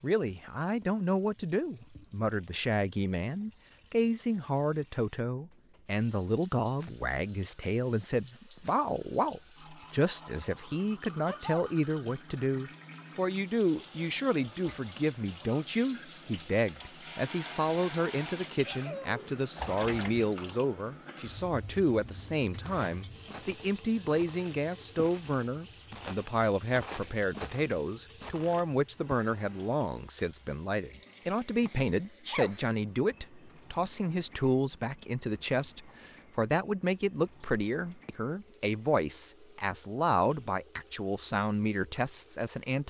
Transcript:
"Really, I don't know what to do," muttered the Shaggy Man, gazing hard at Toto, and the little dog wagged his tail and said "Bow wow!" just as if he could not tell either what to do. "For you surely do forgive me, don't you?" he begged, as he followed her into the kitchen after the sorry meal was over. She saw, too, at the same time, the empty blazing gas stove burner and the pile of half-prepared potatoes, to warm which the burner had long since been lighted. "It ought to be painted," said Johnny Dooit, tossing his tools back into the chest, "for that would make it look prettier." A voice, as loud by actual sound meter tests as an